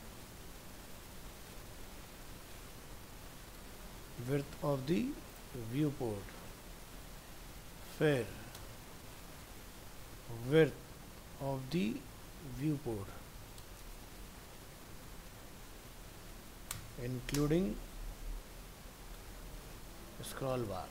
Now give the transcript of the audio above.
width of the viewport, फिर width of the viewport including scroll bar.